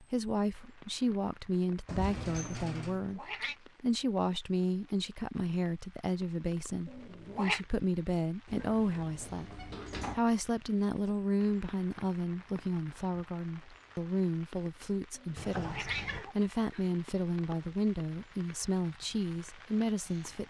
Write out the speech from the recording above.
His wife, she walked me into the backyard without a word. Then she washed me, and she cut my hair to the edge of a basin. And she put me to bed, and oh, how I slept. How I slept in that little room behind the oven, looking on the flower garden. A room full of flutes and fiddles, and a fat man fiddling by the window, and the smell of cheese and medicines fit